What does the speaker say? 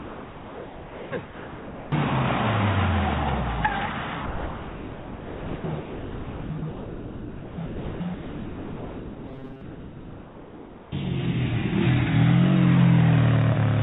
(no speech)